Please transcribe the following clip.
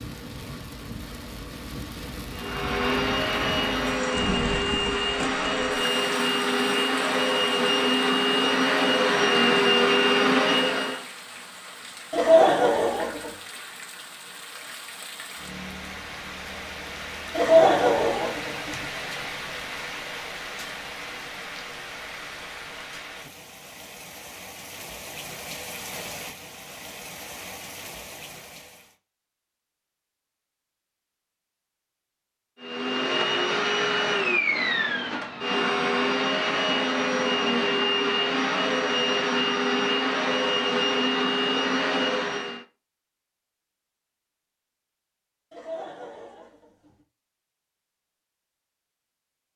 (no speech)